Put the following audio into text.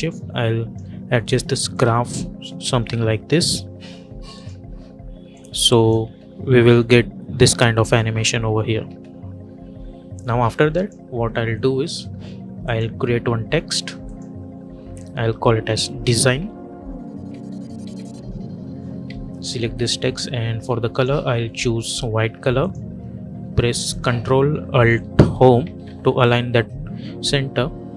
shift, I'll adjust this graph something like this, so we will get this kind of animation over here. Now after that, what I'll do is I'll create one text. I'll call it as design. Select this text, and for the color I'll choose white color. Press Ctrl Alt Home to align that center.